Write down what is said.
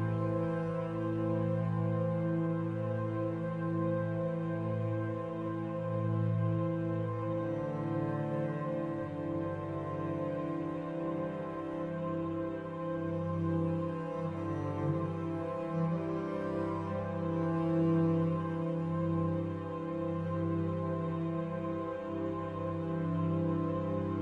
(no speech)